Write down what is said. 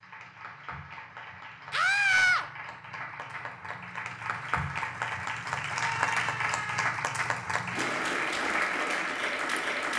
(no speech)